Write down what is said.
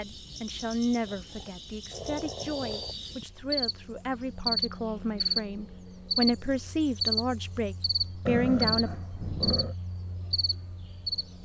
and shall never forget the ecstatic joy which thrilled through every particle of my frame when I perceived a large brig bearing down